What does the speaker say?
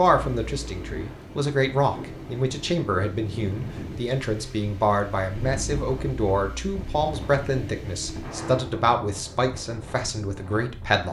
Far from the trysting tree was a great rock, in which a chamber had been hewn, the entrance being barred by a massive oaken door 2 palms' breadth in thickness, studded about with spikes and fastened with a great padlock.